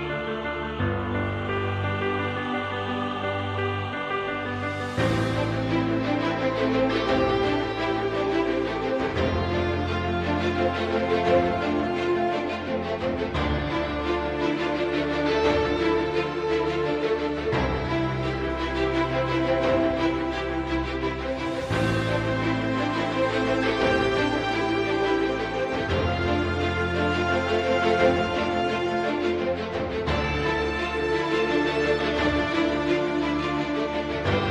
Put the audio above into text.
(no speech)